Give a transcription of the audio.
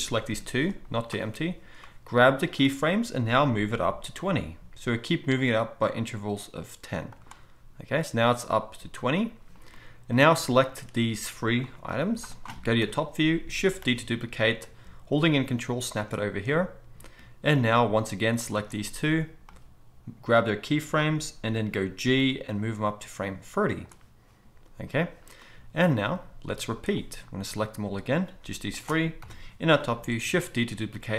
select these two, not to empty, grab the keyframes and now move it up to 20. So we keep moving it up by intervals of 10. Okay, so now it's up to 20. And now select these 3 items, go to your top view, Shift D to duplicate, holding in Control, snap it over here. And now once again, select these 2, grab their keyframes and then go G and move them up to frame 30. Okay, and now let's repeat. I'm going to select them all again, just these 3. In our top view, Shift D to duplicate